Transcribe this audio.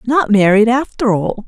not married after all.